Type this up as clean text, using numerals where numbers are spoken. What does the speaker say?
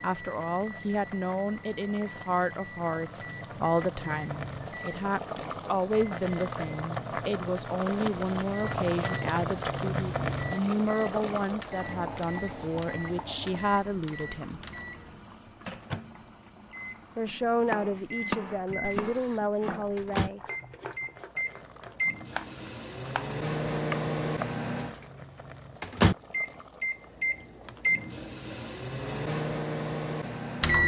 After all, he had known it in his heart of hearts all the time. It had always been the same. It was only one more occasion added to the innumerable ones that had done before in which she had eluded him. There shone out of each of them a little melancholy ray.